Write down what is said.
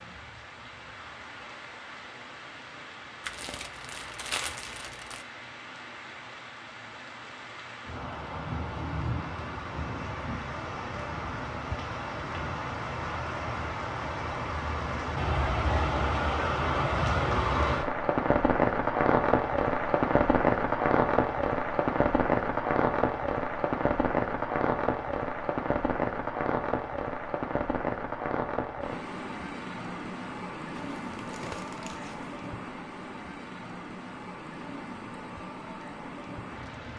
(no speech)